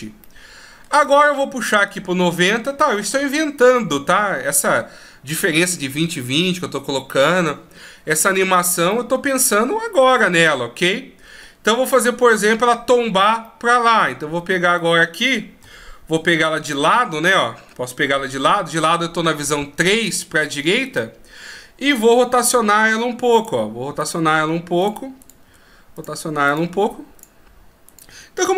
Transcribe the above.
Agora eu vou puxar aqui pro 90, tá? Eu estou inventando, tá? Essa diferença de 20 e 20 que eu tô colocando, essa animação eu tô pensando agora nela, ok? Então eu vou fazer, por exemplo, ela tombar pra lá. Então eu vou pegar agora aqui, vou pegar ela de lado, né, ó? Posso pegar ela de lado eu tô na visão 3 pra direita e vou rotacionar ela um pouco, ó. Vou rotacionar ela um pouco. Então como